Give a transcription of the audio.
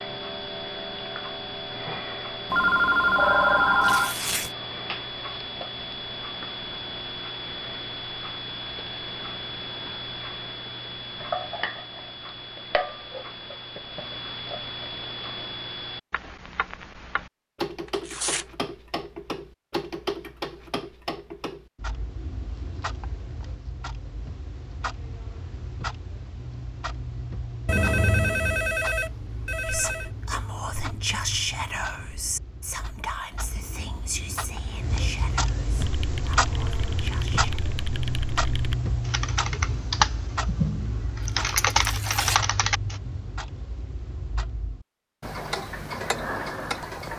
Just shadows. Sometimes the things you see in the shadows are more than just shadows.